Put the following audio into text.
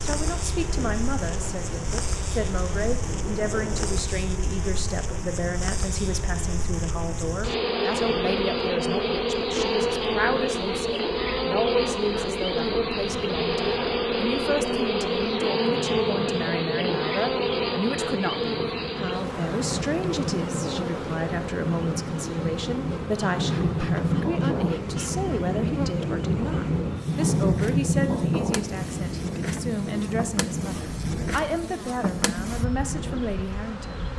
"Shall we not speak to my mother?" said Mowbray, endeavouring to restrain the eager step of the baronet as he was passing through the hall door. "That old lady up there is not rich, but she is as proud as Lucy, and always lives as though the whole place belonged to her. When you first came to me and told me that you were going to marry Mary Lowther, I knew it could not be. How very strange it is," she replied after a moment's consideration, "that I should be perfectly unable to say whether he did or did not." This over, he said with the easiest accent he could assume, and addressing his mother, "I am the bearer, ma'am, of a message from Lady Harrington."